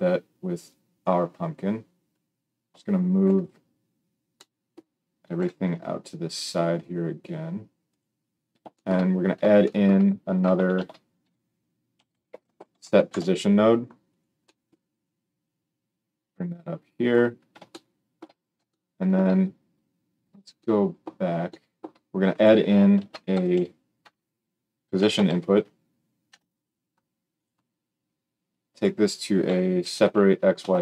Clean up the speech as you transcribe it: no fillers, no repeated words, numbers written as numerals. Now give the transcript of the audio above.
that with our pumpkin. Just going to move everything out to this side here again. And we're going to add in another set position node. Bring that up here. And then let's go back. We're going to add in a position input. Take this to a separate XY